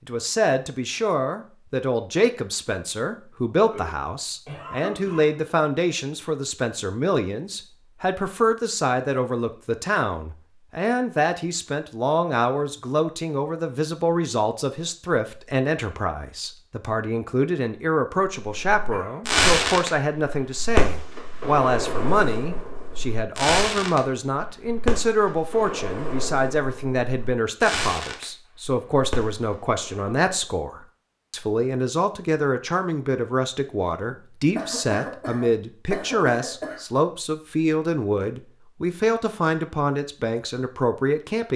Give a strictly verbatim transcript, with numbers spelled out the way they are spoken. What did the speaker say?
It was said, to be sure, that old Jacob Spencer, who built the house, and who laid the foundations for the Spencer millions, had preferred the side that overlooked the town, and that he spent long hours gloating over the visible results of his thrift and enterprise. The party included an irreproachable chaperone, so of course I had nothing to say, while as for money, she had all of her mother's not inconsiderable fortune, besides everything that had been her stepfather's, so of course there was no question on that score. Peacefully, and as altogether a charming bit of rustic water, deep set amid picturesque slopes of field and wood, we failed to find upon its banks an appropriate camping